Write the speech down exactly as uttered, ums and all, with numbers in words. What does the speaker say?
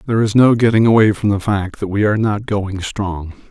There is no getting away from the fact that we are not going strong.